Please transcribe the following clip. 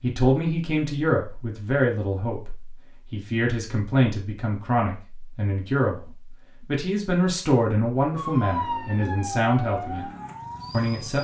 He told me he came to Europe with very little hope. He feared his complaint had become chronic and incurable, but he has been restored in a wonderful manner and is in sound health again. Morning at 7